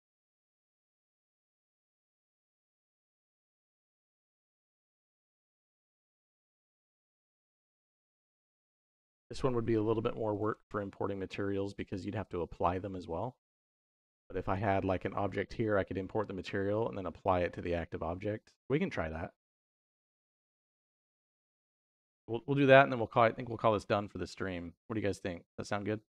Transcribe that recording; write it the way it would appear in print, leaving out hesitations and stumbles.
This one would be a little bit more work for importing materials because you'd have to apply them as well. But if I had like an object here, I could import the material and then apply it to the active object. We can try that. We'll do that, and then I think we'll call this done for the stream. What do you guys think? Does that sound good?